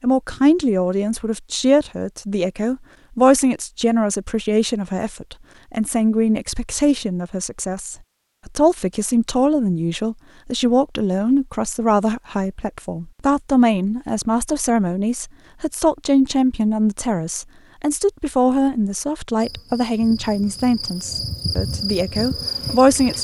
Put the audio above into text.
A more kindly audience would have cheered her to the echo, voicing its generous appreciation of her effort and sanguine expectation of her success. Her tall figure seemed taller than usual as she walked alone across the rather high platform. Bart Domain, as Master of Ceremonies, had sought Jane Champion on the terrace and stood before her in the soft light of the hanging Chinese lanterns. To the echo, voicing its